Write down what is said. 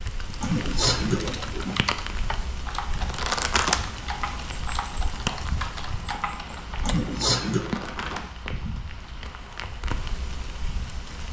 (no speech)